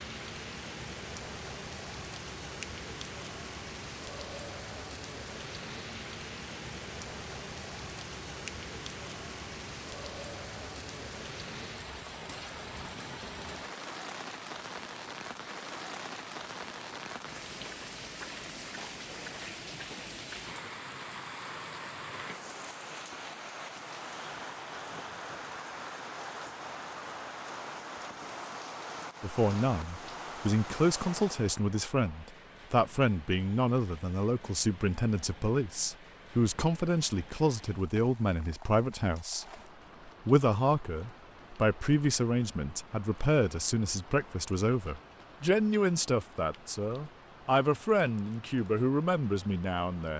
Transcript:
before Nunn was in close consultation with his friend, that friend being none other than the local superintendent of police, who was confidentially closeted with the old man in his private house. Wither Harker, by previous arrangement, had repaired as soon as his breakfast was over. "Genuine stuff that, sir. I've a friend in Cuba who remembers me now and then.